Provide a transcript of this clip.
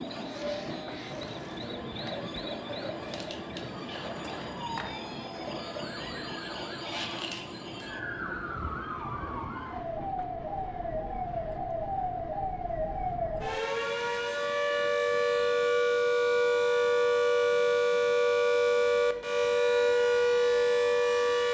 (no speech)